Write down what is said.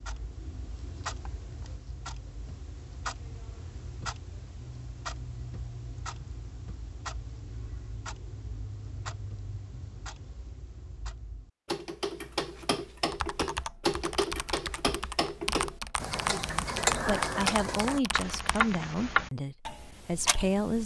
But I have only just come down, and as pale as